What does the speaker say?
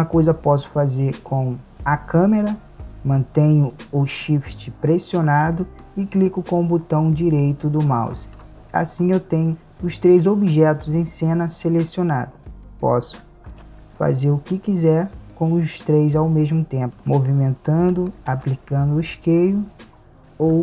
A coisa posso fazer com a câmera, mantenho o Shift pressionado e clico com o botão direito do mouse. Assim eu tenho os 3 objetos em cena selecionados. Posso fazer o que quiser com os 3 ao mesmo tempo, movimentando, aplicando o scale ou